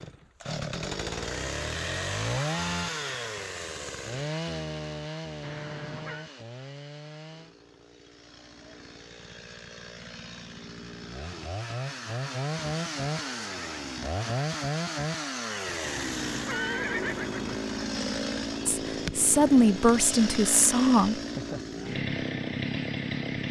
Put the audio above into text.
Suddenly burst into song.